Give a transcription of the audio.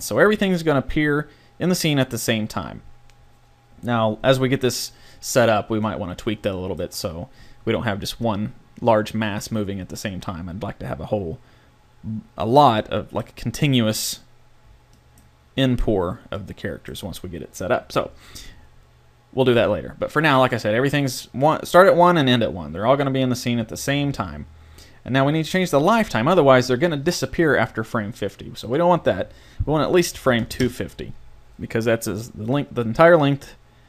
So everything's going to appear in the scene at the same time. Now, as we get this set up, we might want to tweak that a little bit so we don't have just one large mass moving at the same time. I'd like to have a lot of like a continuous in-pour of the characters once we get it set up. So we'll do that later. But for now, like I said, everything's start at 1 and end at 1. They're all going to be in the scene at the same time. And now we need to change the lifetime. Otherwise, they're going to disappear after frame 50. So we don't want that. We want at least frame 250 because that's the entire length